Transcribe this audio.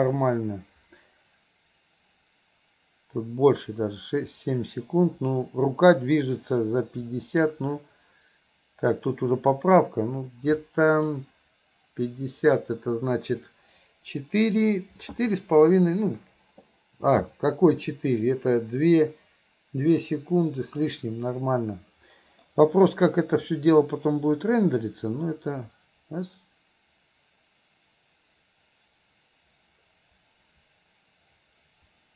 нормально. Тут больше даже 6-7 секунд. Ну, рука движется за 50. Ну, так, тут уже поправка. Ну, где-то 50, это значит 4,5. Ну, какой 4? Это 2 секунды с лишним, нормально. Вопрос, как это все дело потом будет рендериться. Ну, это...